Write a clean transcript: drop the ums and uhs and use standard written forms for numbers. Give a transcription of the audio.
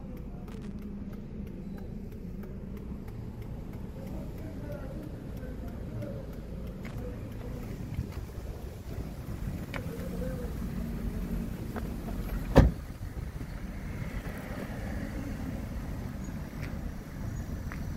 (no speech)